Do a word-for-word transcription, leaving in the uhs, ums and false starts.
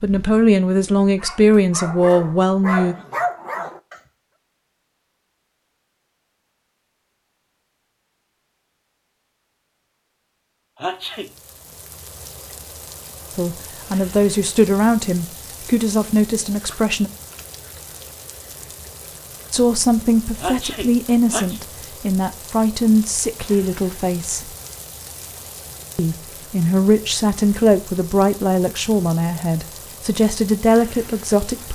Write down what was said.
But Napoleon, with his long experience of war, well knew and of those who stood around him, Kutuzov noticed an expression, saw something pathetically innocent in that frightened, sickly little face. In her rich satin cloak with a bright lilac shawl on her head, suggested a delicate, exotic